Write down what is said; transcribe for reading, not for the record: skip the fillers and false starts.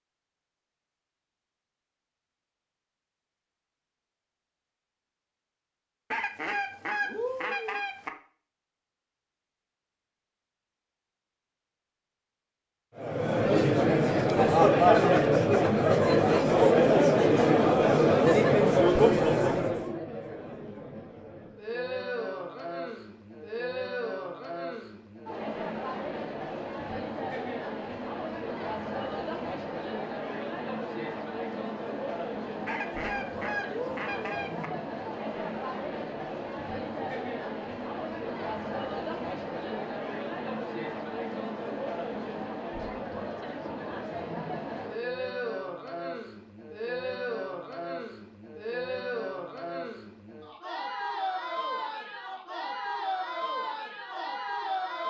Boo. Boo.